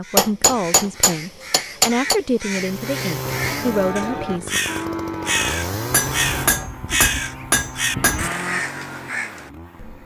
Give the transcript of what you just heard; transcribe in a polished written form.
what he called his pen, and after dipping it into the ink, he wrote on a piece